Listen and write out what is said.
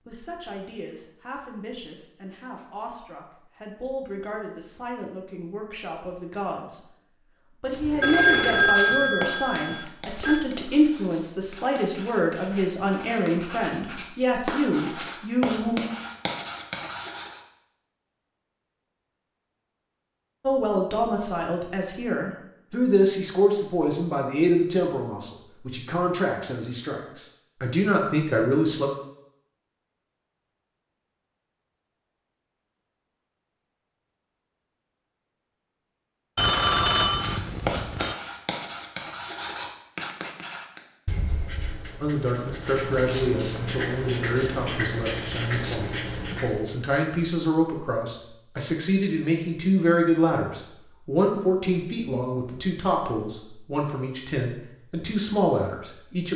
With such ideas, half ambitious and half awestruck, had Bold regarded the silent-looking workshop of the gods. But he had never yet by word or sign attempted to influence the slightest word of his unerring friend. Yes, you. So well domiciled as here. Through this he squirts the poison by the aid of the temporal muscle, which he contracts as he strikes. I do not think I really slept. The darkness crept gradually up until only the very top was left, shining poles and tying pieces of rope across. I succeeded in making 2 very good ladders, one 14 feet long with the 2 top poles, one from each 10, and 2 small ladders, each